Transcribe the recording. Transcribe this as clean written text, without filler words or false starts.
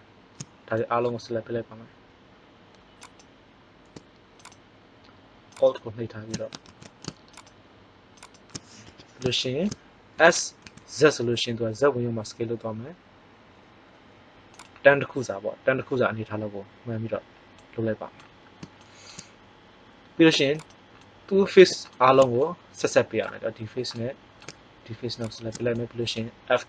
大家အားလုံးကိုဆက်လက်ပြလိုက်ပါမယ် alt ကိုနှိပ်ထားပြီးတော့လို့ရှိရင် s z ဆိုလို့ရှိရင်သူက z ဝင်ရုံမှာ scale လုပ်သွားမယ်တန်းတစ်ခုစာပေါ့တန်းတစ်ခုစာအနေထားလို့ကိုမှန်းပြီးတော့လုပ်လိုက်ပါပြီးလို့ရှိရင်သူ face အားလုံးကိုဆက်ပေးရမယ်တော့ဒီ face နဲ့ select ပြလိုက်မယ်ပြီးလို့ရှိရင် f